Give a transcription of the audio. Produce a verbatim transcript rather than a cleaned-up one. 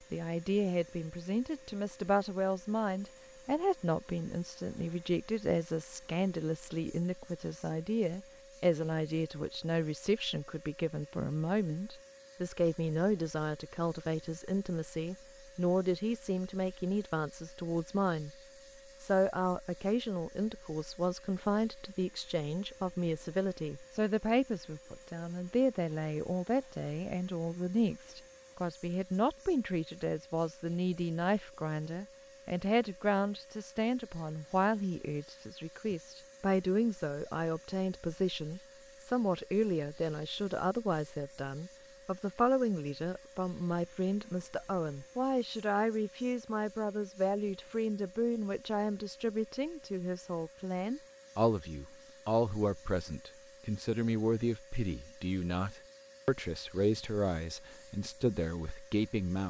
The idea had been presented to Mister Butterwell's mind, and had not been instantly rejected as a scandalously iniquitous idea, as an idea to which no reception could be given for a moment. This gave me no desire to cultivate his intimacy, nor did he seem to make any advances towards mine, so our occasional intercourse was confined to the exchange of mere civility. So the papers were put down, and there they lay all that day and all the next. Crosbie had not been treated as was the needy knife grinder, and had ground to stand upon while he urged his request. By doing so I obtained possession, somewhat earlier than I should otherwise have done, of the following letter from my friend Mister Owen. Why should I refuse my brother's valued friend a boon which I am distributing to his whole clan? All of you, all who are present, consider me worthy of pity, do you not? Beatrice raised her eyes, and stood there with gaping mouth.